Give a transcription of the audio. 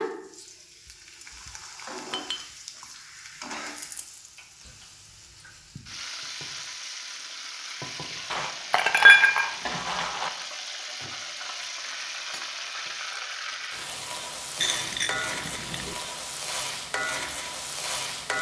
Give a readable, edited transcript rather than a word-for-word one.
(no speech)